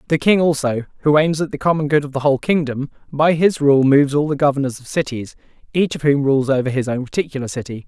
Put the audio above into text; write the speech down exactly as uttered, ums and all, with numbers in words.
The king also, who aims at the common good of the whole kingdom, by his rule moves all the governors of cities, each of whom rules over his own particular city,